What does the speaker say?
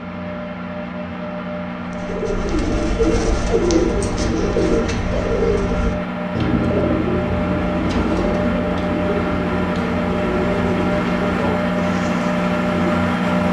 (no speech)